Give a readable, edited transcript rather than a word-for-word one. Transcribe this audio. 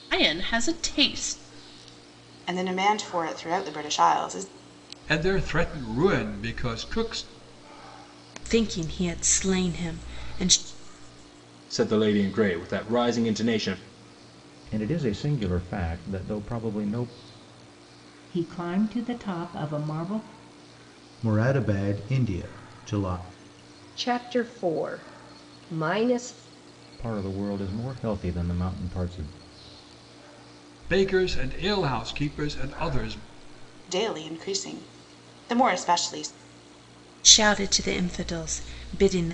Lion has a taste. And the demand for it throughout the British Isles is... And they're threatened ruin because Crooks... Thinking he had slain him, and... said the lady in grey with that rising intonation. And it is a singular fact that though probably no... He climbed to the top of a marble... Moradabad, India, July. Chapter 4. Minus... Part of the world is more healthy than the mountain parts of... Bakers and alehouse keepers and others... Daily increasing. The more especially... Shouted to the infidels, bidding